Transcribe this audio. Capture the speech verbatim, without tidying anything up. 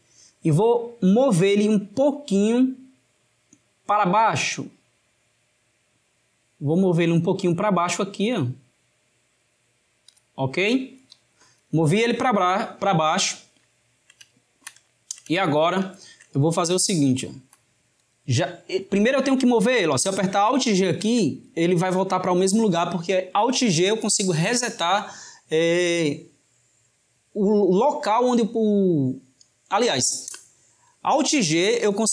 e vou mover ele um pouquinho para baixo. Vou mover ele um pouquinho para baixo aqui, ó. Ok? Movi ele para baixo. E agora eu vou fazer o seguinte, ó. Já, primeiro eu tenho que mover ele, ó. Se eu apertar Alt G aqui, ele vai voltar para o mesmo lugar, porque Alt G eu consigo resetar é, o local onde o... Aliás, Alt G eu consigo